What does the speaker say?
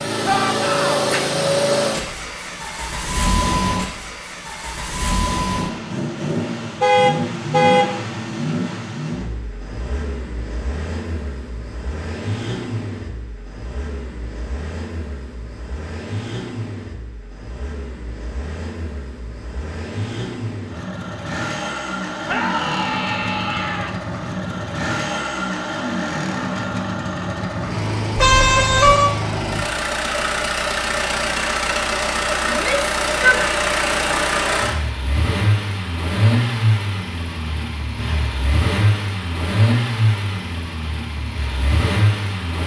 (no speech)